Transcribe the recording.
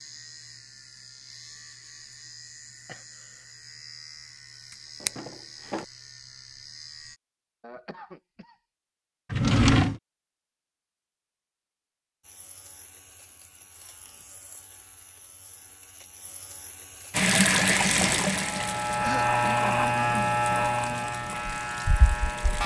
(no speech)